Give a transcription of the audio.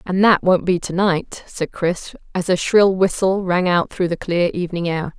"And that won't be tonight," said Chris, as a shrill whistle rang out through the clear evening air.